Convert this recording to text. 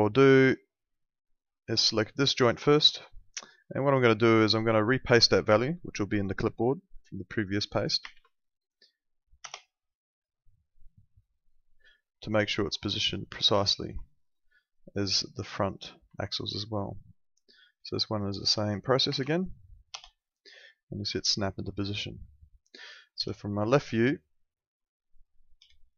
What I'll do is select this joint first, and what I'm going to do is I'm going to repaste that value, which will be in the clipboard from the previous paste, to make sure it's positioned precisely as the front axles as well. So this one is the same process again, and you see it snap into position. So from my left view,